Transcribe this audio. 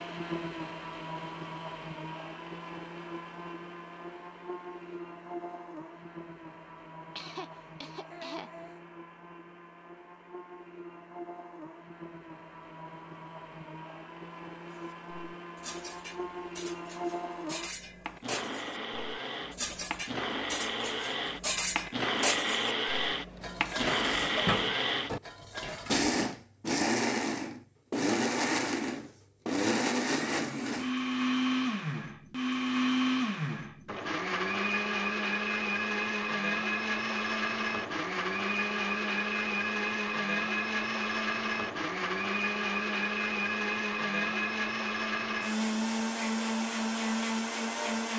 (no speech)